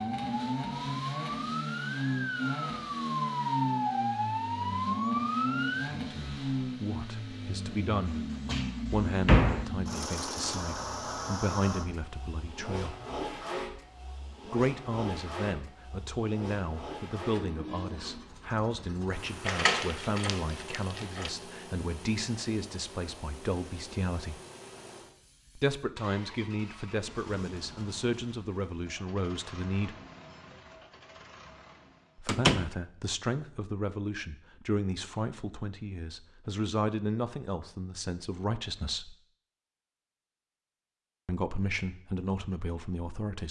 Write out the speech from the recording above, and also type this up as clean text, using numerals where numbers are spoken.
What is to be done? One hand tightly against his side, and behind him he left a bloody trail. Great armies of men are toiling now at the building of Ardis, housed in wretched barracks where family life cannot exist and where decency is displaced by dull bestiality. Desperate times give need for desperate remedies, and the surgeons of the revolution rose to the need. For that matter, the strength of the revolution during these frightful 20 years has resided in nothing else than the sense of righteousness. And got permission and an automobile from the authorities.